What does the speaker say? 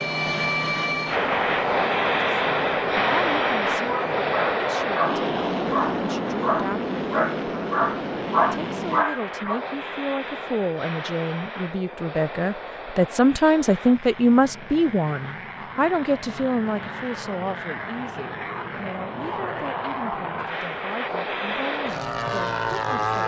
Upon making a circle, it should tickle and should drift out of your mouth. "It takes so little to make you feel like a fool, Emma Jane," rebuked Rebecca, "that sometimes I think that you must be one. I don't get to feeling like a fool so awfully easy. Now leave out that eating part if you don't like it, and go on. Go quickly, say."